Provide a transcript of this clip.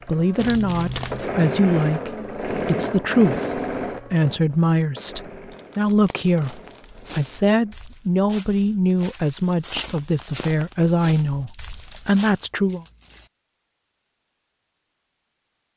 Believe it or not, as you like. It's the truth, answered Meyerst. Now look here. I said nobody knew as much of this affair as I know. And that's true.